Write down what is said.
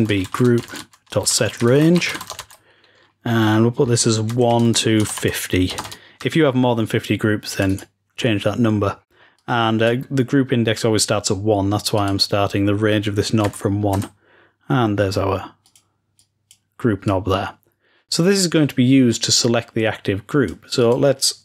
be group.setRange, and we'll put this as 1 to 50. If you have more than 50 groups, then change that number. And the group index always starts at 1. That's why I'm starting the range of this knob from 1. And there's our group knob there. So this is going to be used to select the active group. So let's